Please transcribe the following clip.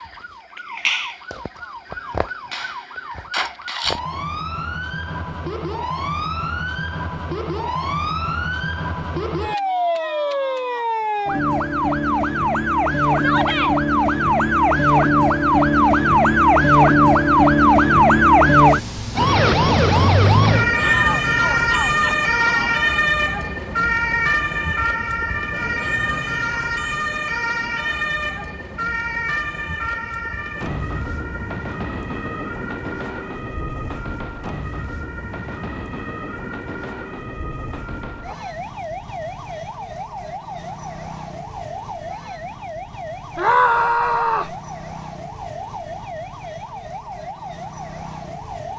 (no speech)